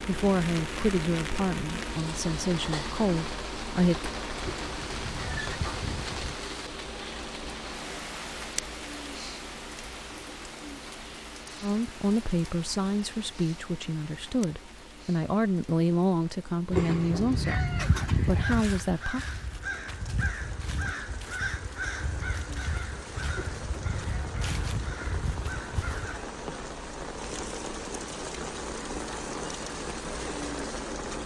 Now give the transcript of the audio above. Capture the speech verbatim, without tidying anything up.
Before I had quitted your apartment on the sensation of cold, I had... found on the paper signs for speech which he understood, and I ardently longed to comprehend these also. But how was that possible?